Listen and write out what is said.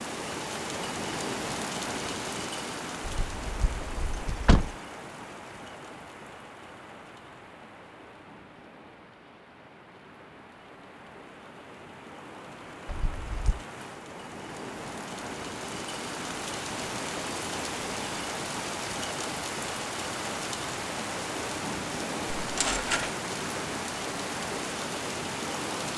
(no speech)